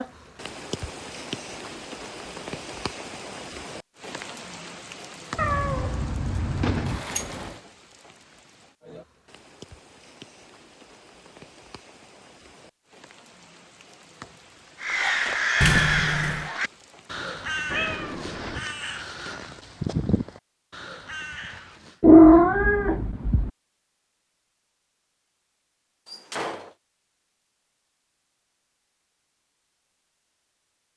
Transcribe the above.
(no speech)